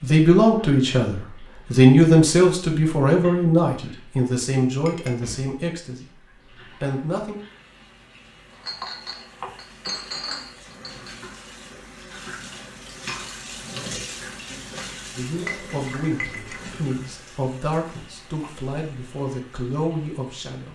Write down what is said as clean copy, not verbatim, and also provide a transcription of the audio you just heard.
They belonged to each other. They knew themselves to be forever united in the same joy and the same ecstasy. And nothing of winter, of darkness took flight before the glory of shadow.